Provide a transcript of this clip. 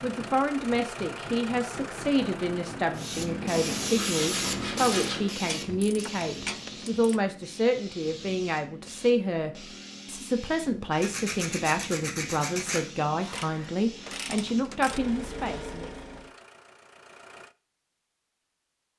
With the foreign domestic, he has succeeded in establishing a code of signals by which he can communicate, with almost a certainty of being able to see her. "This is a pleasant place to think about your little brother," said Guy kindly, and she looked up in his face.